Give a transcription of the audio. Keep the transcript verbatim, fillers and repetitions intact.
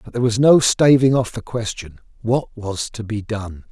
But there was no staving off the question. What was to be done?